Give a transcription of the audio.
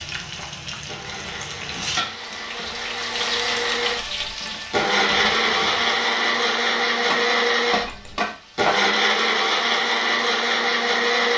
(no speech)